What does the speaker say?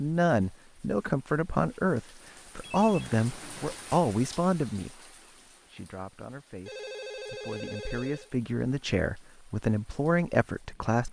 none, no comfort upon earth, for all of them were always fond of me." She dropped on her face before the imperious figure in the chair, with an imploring effort to clasp